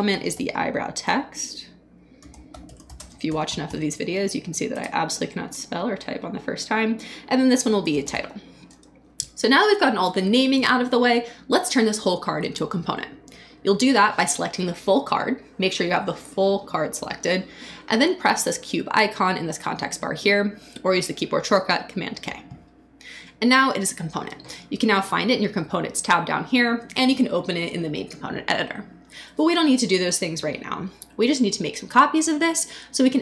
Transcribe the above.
element is the eyebrow text. If you watch enough of these videos, you can see that I absolutely cannot spell or type on the first time. And then this one will be a title. So now that we've gotten all the naming out of the way, let's turn this whole card into a component. You'll do that by selecting the full card. Make sure you have the full card selected, and then press this cube icon in this context bar here, or use the keyboard shortcut Command-K. And now it is a component. You can now find it in your components tab down here, and you can open it in the main component editor. But we don't need to do those things right now. We just need to make some copies of this so we can